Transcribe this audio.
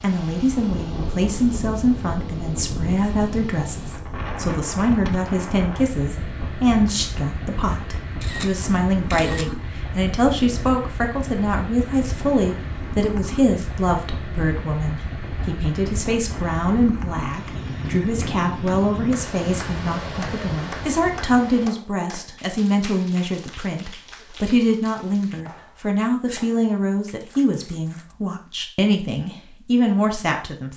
and the ladies in waiting placed themselves in front and then spread out their dresses. So the swineherd got his 10 kisses, and she got the pot. She was smiling brightly, and until she spoke, Freckles had not realized fully that it was his loved Bird Woman. He painted his face brown and black, drew his cap well over his face, and knocked at the door. His heart tugged in his breast as he mentally measured the print, but he did not linger, for now the feeling arose that he was being watched. Anything, even more sap to themselves.